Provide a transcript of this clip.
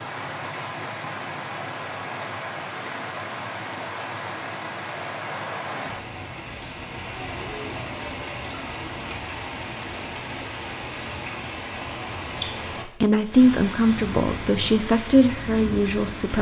And I think uncomfortable, though she affected her usual superb